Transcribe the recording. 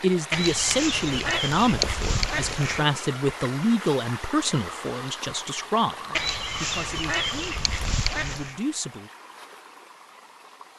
It is the essentially economic form, as contrasted with the legal and personal forms just described, because it is and reducible